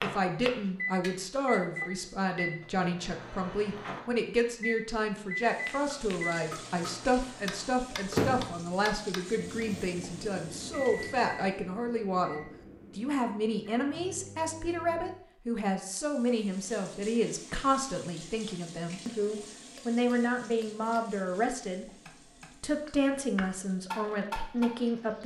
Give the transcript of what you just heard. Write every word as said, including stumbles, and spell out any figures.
"If I didn't, I would starve," responded Johnny Chuck promptly. "When it gets near time for Jack Frost to arrive, I stuff and stuff and stuff on the last of the good green things until I'm so fat I can hardly waddle." "Do you have many enemies?" asked Peter Rabbit, who has so many himself that he is constantly thinking of them. Who, when they were not being mobbed or arrested, took dancing lessons or went picnicking up